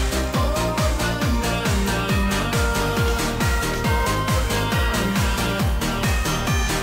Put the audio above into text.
(no speech)